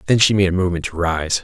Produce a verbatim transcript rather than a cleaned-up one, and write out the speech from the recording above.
Then she made a movement to rise.